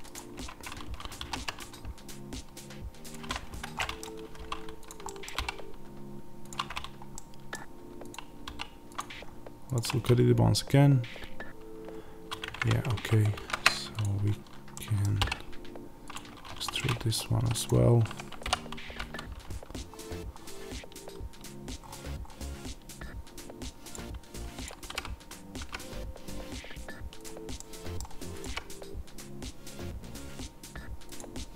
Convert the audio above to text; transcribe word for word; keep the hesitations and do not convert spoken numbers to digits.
Let's look at it once again. Yeah, okay, so we can extrude this one as well.